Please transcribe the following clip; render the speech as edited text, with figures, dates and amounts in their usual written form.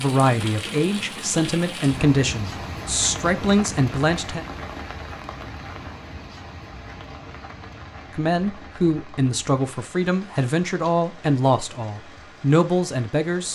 variety of age, sentiment, and condition. Striplings and blanched men who, in the struggle for freedom, had ventured all and lost all. Nobles and beggars,